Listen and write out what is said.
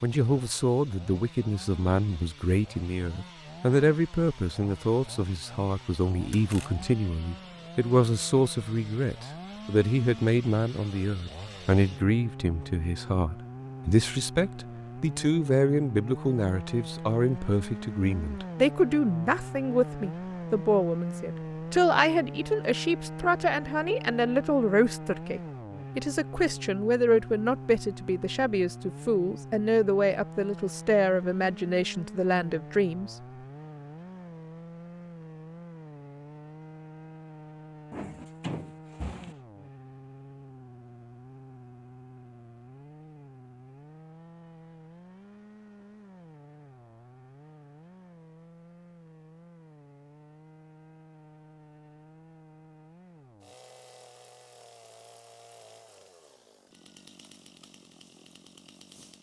When Jehovah saw that the wickedness of man was great in the earth, and that every purpose in the thoughts of his heart was only evil continually, it was a source of regret that he had made man on the earth, and it grieved him to his heart. In this respect, the two variant biblical narratives are in perfect agreement. They could do nothing with me, the poor woman said, till I had eaten a sheep's trotter and honey and a little roaster cake. It is a question whether it were not better to be the shabbiest of fools and know the way up the little stair of imagination to the land of dreams.